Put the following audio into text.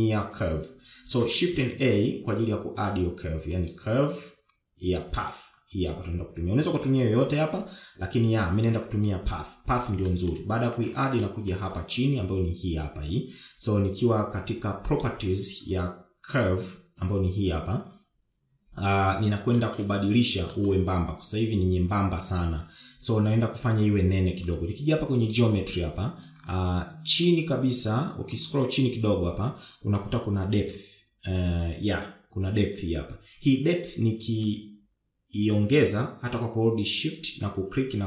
ya curve. So shift and A kwa ajili ya kuadd hiyo curve, yani curve ya path. Hii hapa tunaenda kutumia. Unaweza kutumia yoyote hapa, lakini mimi naenda kutumia path. Path ndio nzuri. Baada ya kuiadd inakuja hapa chini ambayo ni hii hapa hii. So nikiwa katika properties ya curve ambayo ni hii hapa, ninakwenda kubadilisha uwe mbamba. Kwa sasa hivi ni nyembamba sana. So naenda kufanya iwe nene kidogo. Nikija hapa kwenye geometry hapa, chini kabisa, ukiscroll chini kidogo hapa, unakuta kuna depth. Kuna depth hapa. Hii depth iongeza hata kwa kuhold shift na kuclick na